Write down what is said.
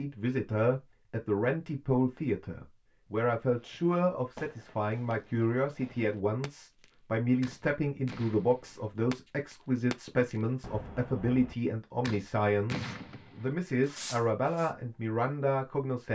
visit her at the Rantipole Theatre, where I felt sure of satisfying my curiosity at once by merely stepping into the box of those exquisite specimens of affability and omniscience, the Misses Arabella and Miranda Cognoscenti.